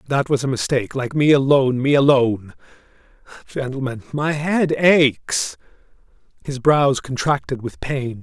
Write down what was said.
That was a mistake, like me alone, me alone. Gentlemen, my head aches. His brows contracted with pain.